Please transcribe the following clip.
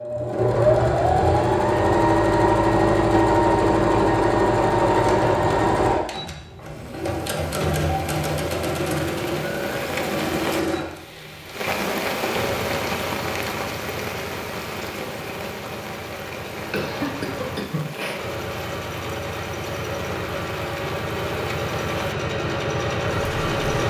(no speech)